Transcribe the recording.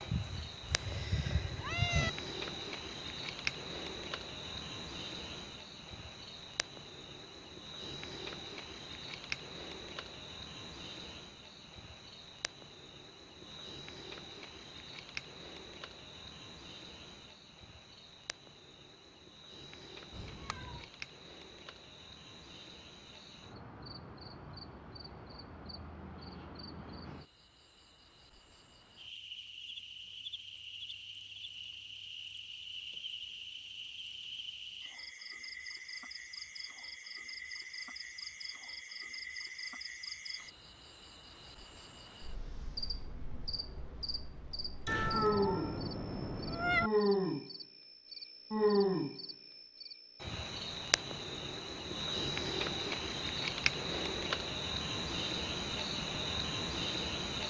(no speech)